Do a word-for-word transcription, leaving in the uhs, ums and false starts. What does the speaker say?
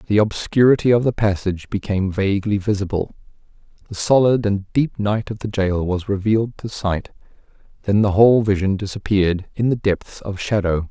The obscurity of the passage became vaguely visible. The solid and deep night of the jail was revealed to sight. Then the whole vision disappeared in the depths of shadow.